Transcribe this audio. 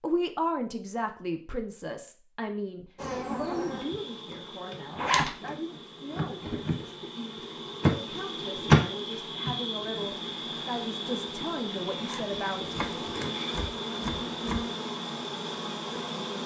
We aren't exactly what are you doing here, Cornell? I didn't know Princess that you. The Countess and I were just having a little. I was just telling her what you said about.